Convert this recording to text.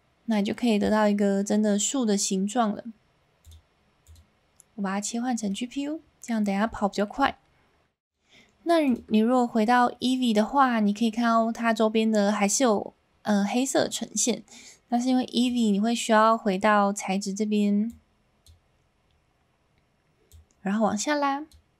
那你就可以得到一个真的树的形状了。我把它切换成 GPU， 这样等一下跑比较快。那你如果回到 Eevee 的话，你可以看到它周边的还是有黑色呈现，那是因为 Eevee 你会需要回到材质这边，然后往下拉，